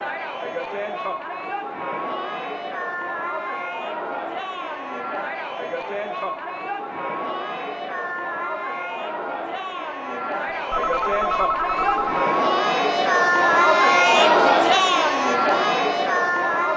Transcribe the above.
(no speech)